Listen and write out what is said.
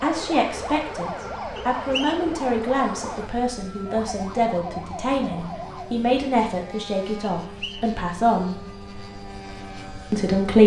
As she expected, after a momentary glance at the person who thus endeavoured to detain him, he made an effort to shake it off and pass on. Unclean.